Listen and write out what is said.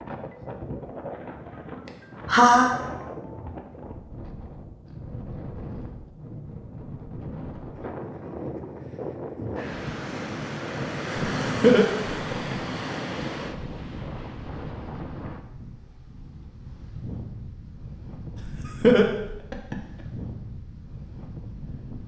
Ha?